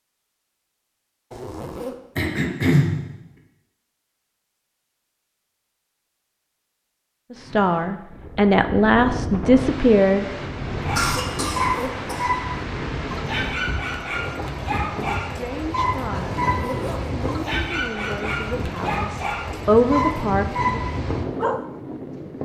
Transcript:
The star, and at last disappeared. Over the park